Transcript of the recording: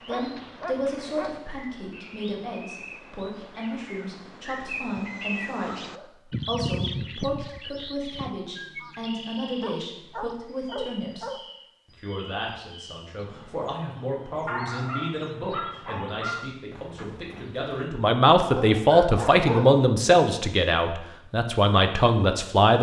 Then there was a sort of pancake made of eggs, pork and mushrooms chopped fine and fried. Also, pork cooked with cabbage, and another dish cooked with turnips. Cure that, said Sancho, for I have more proverbs in me than a book, and when I speak they come so thick together into my mouth that they fall to fighting among themselves to get out. That's why my tongue lets fly